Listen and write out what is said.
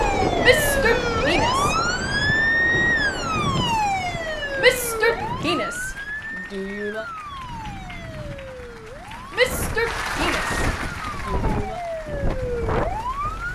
Mr. Penis. Mr. Penis. Do you love Mr. Penis?